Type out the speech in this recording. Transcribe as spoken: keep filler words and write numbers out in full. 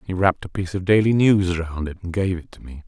He wrapped a piece of Daily News around it and gave it to me.